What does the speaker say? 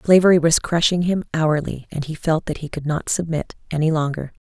Slavery was crushing him hourly, and he felt that he could not submit any longer.